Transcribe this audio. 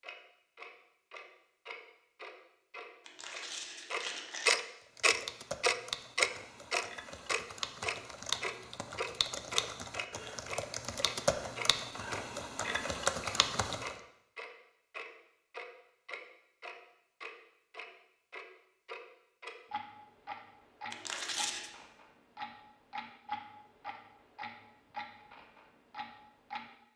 (no speech)